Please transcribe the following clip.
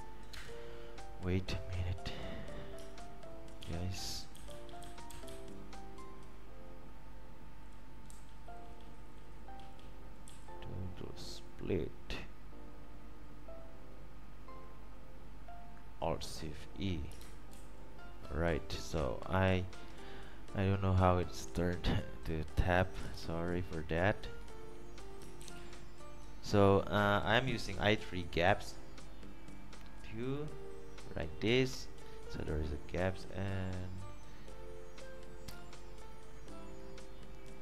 Wait a minute, guys. To split. Alt-Shift-E. Right, so I don't know how it's turned to tab. Sorry for that. So I'm using i3 gaps to like this. So there is a gaps, and